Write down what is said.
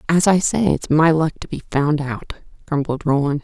As I say, it's my luck to be found out, grumbled Roland.